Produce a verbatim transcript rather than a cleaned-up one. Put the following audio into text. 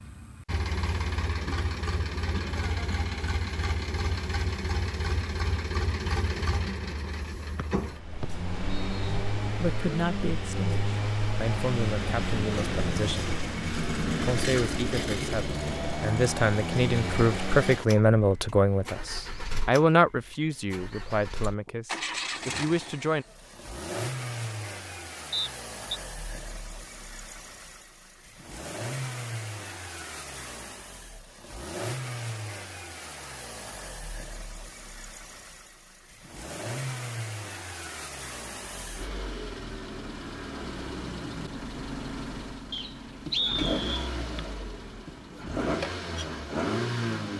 But could not be extinguished. I informed them of Captain Nemo's proposition. Conseil was eager to accept, and this time the Canadian proved perfectly amenable to going with us. I will not refuse you, replied Telemachus, if you wish to join.